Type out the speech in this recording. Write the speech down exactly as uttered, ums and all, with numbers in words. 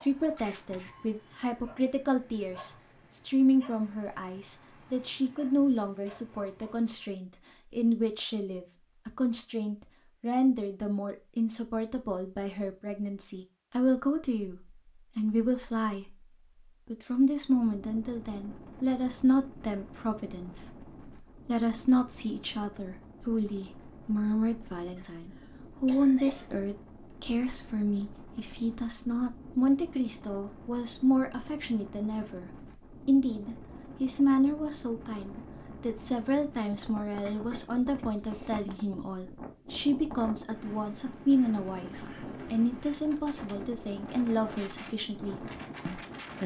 She protested, with hypocritical tears streaming from her eyes, that she could no longer support the constraint in which she lived, a constraint rendered the more insupportable by her pregnancy. "I will go to you, and we will fly. But from this moment until then, let us not tempt Providence. Let us not see each other." "Truly," murmured Valentine, "who on this earth cares for me if he does not?" Monte Cristo was more affectionate than ever. Indeed, his manner was so kind that several times Morrel was on the point of telling him all. She becomes at once a queen and a wife, and it is impossible to thank and love her sufficiently.